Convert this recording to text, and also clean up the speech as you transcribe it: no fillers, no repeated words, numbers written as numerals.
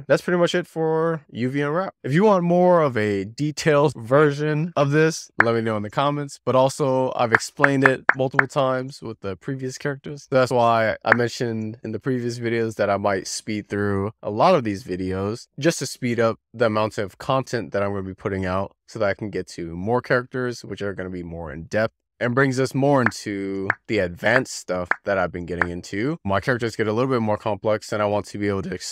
that's pretty much it for UV Unwrap. If you want more of a detailed version of this, let me know in the comments. But also, I've explained it multiple times with the previous characters. That's why I mentioned in the previous videos that I might speed through a lot of these videos just to speed up the amount of content that I'm going to be putting out so that I can get to more characters, which are going to be more in depth. And brings us more into the advanced stuff that I've been getting into. My characters get a little bit more complex and I want to be able to